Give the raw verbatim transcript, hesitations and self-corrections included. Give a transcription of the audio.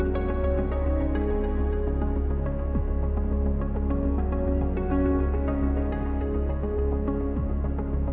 (no speech)